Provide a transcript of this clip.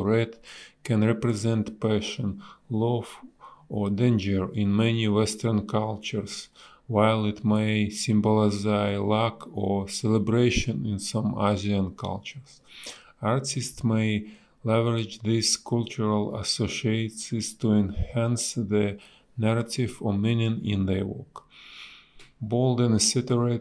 Red can represent passion, love, or danger in many Western cultures, while it may symbolize luck or celebration in some Asian cultures. Artists may leverage these cultural associations to enhance the narrative or meaning in their work. Bold and exaggerate